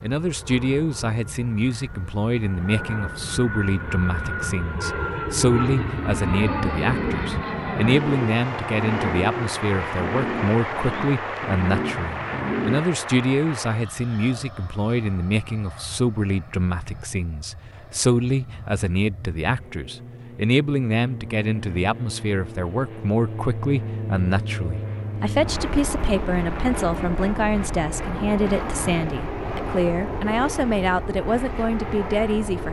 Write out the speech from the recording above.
In other studios, I had seen music employed in the making of soberly dramatic scenes, solely as an aid to the actors, enabling them to get into the atmosphere of their work more quickly and naturally. In other studios, I had seen music employed in the making of soberly dramatic scenes, solely as an aid to the actors, enabling them to get into the atmosphere of their work more quickly and naturally. I fetched a piece of paper and a pencil from Blinkiron's desk and handed it to Sandy. Clear, and I also made out that it wasn't going to be dead easy for